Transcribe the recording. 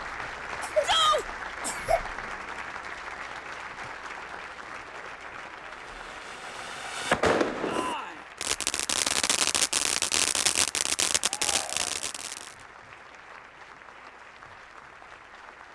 (no speech)